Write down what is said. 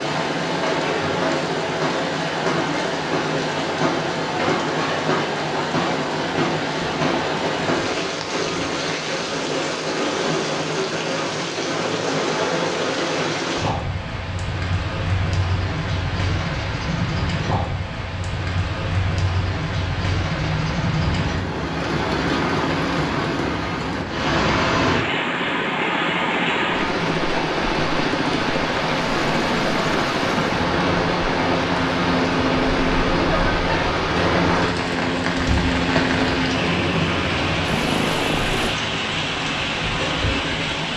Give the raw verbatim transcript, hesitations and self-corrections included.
(no speech)